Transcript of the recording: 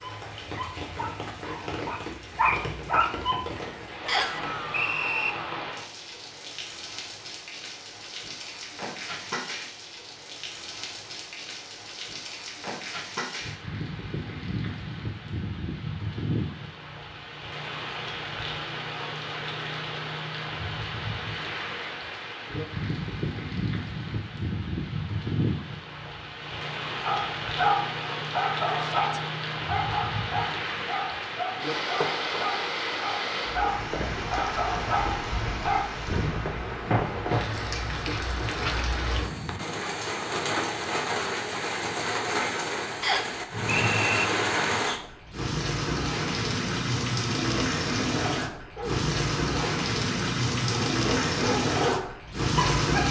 (no speech)